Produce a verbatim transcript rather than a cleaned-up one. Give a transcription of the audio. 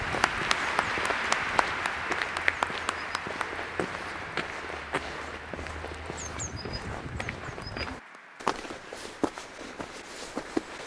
(no speech)